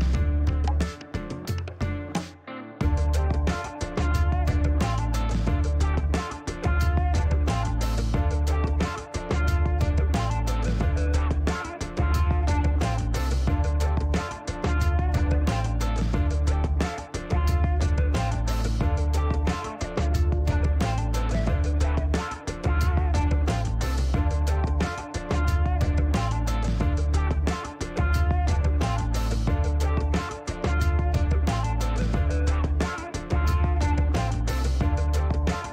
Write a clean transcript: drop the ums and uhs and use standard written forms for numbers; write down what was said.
(no speech)